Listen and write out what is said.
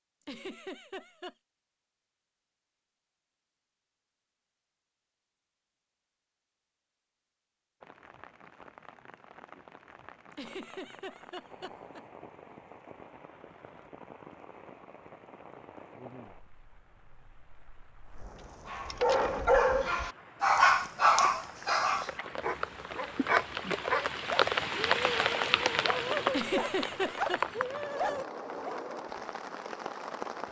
(no speech)